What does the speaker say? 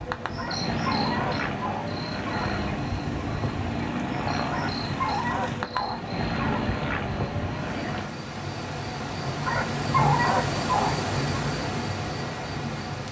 (no speech)